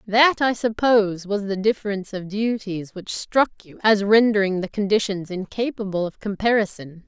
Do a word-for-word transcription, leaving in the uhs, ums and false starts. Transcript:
That, I suppose, was the difference of duties which struck you as rendering the conditions incapable of comparison.